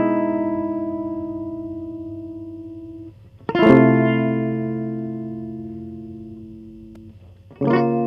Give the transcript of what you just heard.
(no speech)